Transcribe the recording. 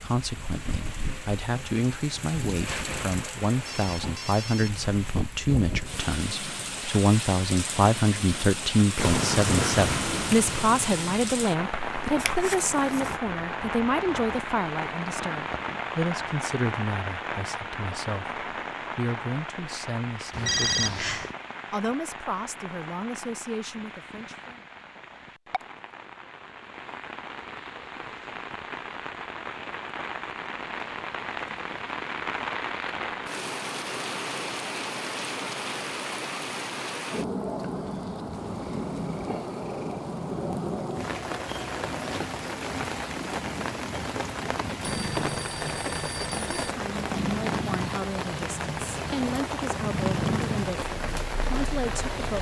Consequently, I'd have to increase my weight from 1,507.2 metric tons to 1,513.77. Miss Pross had lighted the lamp, but had put it aside in the corner that they might enjoy the firelight undisturbed. Let us consider the matter, I said to myself. We are going to ascend the Sneffels Mountain. Although Miss Pross, through her long association with a French friend, took the boat